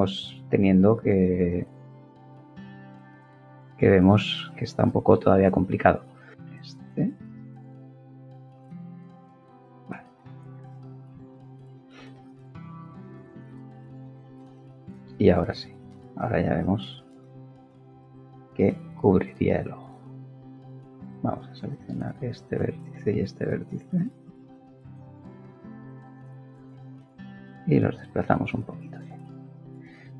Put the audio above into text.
teniendo que vemos que está un poco todavía complicado. Vale. Y ahora sí, ahora ya vemos que cubriría el ojo. Vamos a seleccionar este vértice y este vértice y los desplazamos un poquito.